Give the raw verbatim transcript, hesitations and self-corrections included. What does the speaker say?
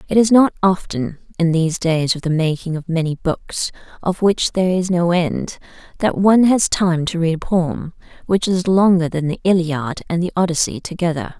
It is not often, in these days of the making of many books, of which there is no end, that one has time to read a poem which is longer than the Iliad and the Odyssey together.